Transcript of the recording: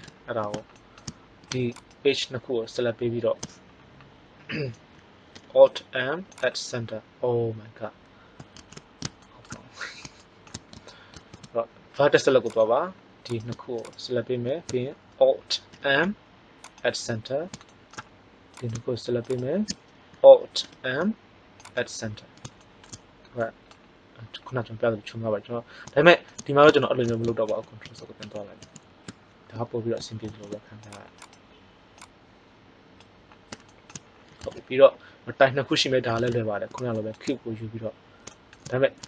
အဲ့ဒါကိုဒီ page နှစ်ခုကို select ပေးပြီးတော့ Alt M at center. Oh my god. vertex select ကိုသွားပါဒီနှစ်ခုကို select ပေးမယ်ပြီးရင် Alt M at center ဒီနှစ်ခု select ပေးမယ် Alt M at center ဟုတ်ခုနကကျွန်တော်ပြတယ်ချုံသွားပါကျွန်တော်ဒါပေမဲ့ဒီမှာတော့ကျွန်တော်အဲ့လိုမျိုးမလုပ်တော့ပါဘူး control ဆိုတော့ပြန်သွားလိုက်ဒါပို့ပြီးတော့အဆင်ပြေလို့ပဲခံစားရတယ်ဟုတ်ပြီးတော့ type နှစ်ခုရှိမယ်ဒါလည်းလွယ်ပါတယ်ခုနကလိုပဲ cube ကိုယူပြီးတော့ဒါပေမဲ့